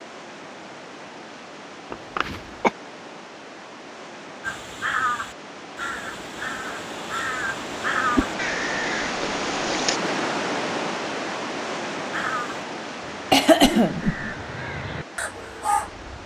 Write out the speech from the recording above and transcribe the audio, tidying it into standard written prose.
(no speech)